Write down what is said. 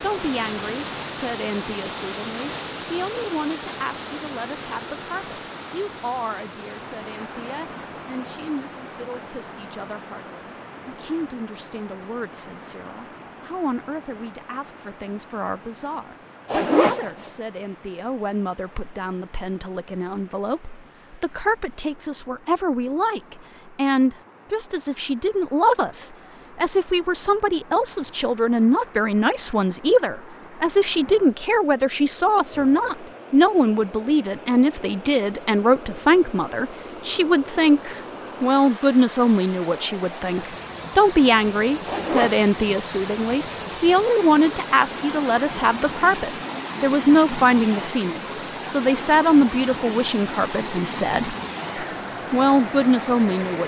Don't be angry, said Anthea soothingly. We only wanted to ask you to let us have the carpet. You are a dear, said Anthea, and she and Mrs. Biddle kissed each other heartily. I can't understand a word, said Cyril. How on earth are we to ask for things for our bazaar? Mother, said Anthea, when Mother put down the pen to lick an envelope. The carpet takes us wherever we like, and just as if she didn't love us. As if we were somebody else's children and not very nice ones either. As if she didn't care whether she saw us or not. No one would believe it, and if they did, and wrote to thank Mother, she would think, well, goodness only knew what she would think. Don't be angry, said Anthea soothingly. We only wanted to ask you to let us have the carpet. There was no finding the phoenix, so they sat on the beautiful wishing carpet and said, well, goodness only knew what